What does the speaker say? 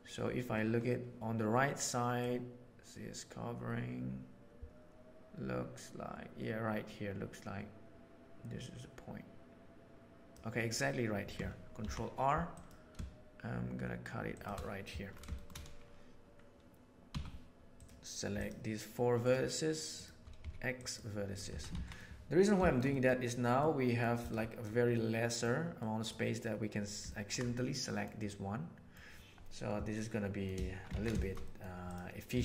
So if I look at on the right side, see it's covering, looks like, yeah, right here looks like this is a point. Okay, exactly right here. Control R. I'm gonna cut it out right here. Select these 4 vertices, X vertices. The reason why I'm doing that is now we have like a very lesser amount of space that we can accidentally select this one. So this is gonna be a little bit efficient.